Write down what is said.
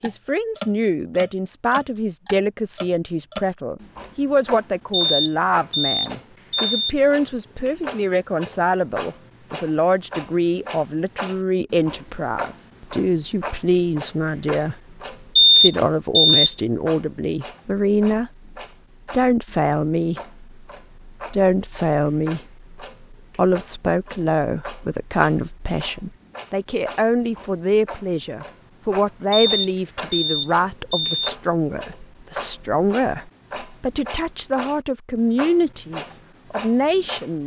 His friends knew that in spite of his delicacy and his prattle, he was what they called a live man. His appearance was perfectly reconcilable with a large degree of literary enterprise. "Do as you please, my dear," said Olive almost inaudibly. "Verena, don't fail me. Don't fail me." Olive spoke low, with a kind of passion. "They care only for their pleasure, for what they believe to be the right of the stronger." The stronger? But to touch the heart of communities, of nations,